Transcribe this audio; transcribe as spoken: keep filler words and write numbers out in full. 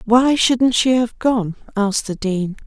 "Why shouldn't she have gone?" asked the Dean.